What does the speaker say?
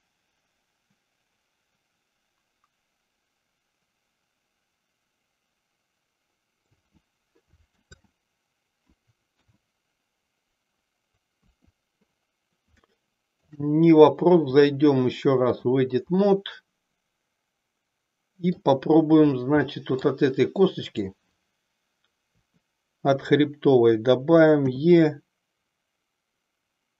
Не вопрос, зайдем еще раз в Edit Mode и попробуем, значит, вот от этой косточки, от хребтовой, добавим